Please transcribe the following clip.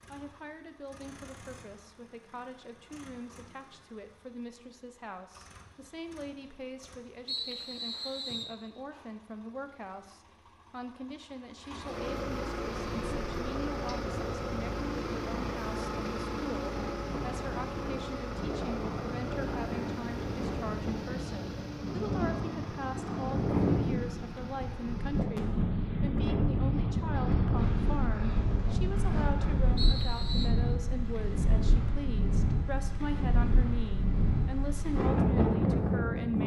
I have hired a building for the purpose, with a cottage of 2 rooms attached to it for the mistress's house. The same lady pays for the education and clothing of an orphan from the workhouse, on condition that she shall aid the mistress in such menial offices connected with her own house and the school, as her occupation of teaching will prevent her having time to discharge in person. Little Dorothy had passed all the few years of her life in the country, and being the only child upon the farm, she was allowed to roam about the meadows and woods as she pleased, rest my head on her knee, and listen alternately to her and